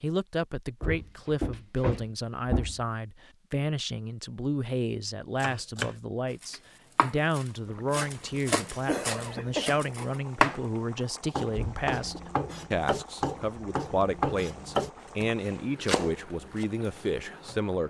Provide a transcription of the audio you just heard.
He looked up at the great cliff of buildings on either side, vanishing into blue haze at last above the lights, and down to the roaring tiers of platforms and the shouting, running people who were gesticulating past. Casks covered with aquatic plants, and in each of which was breathing a fish similar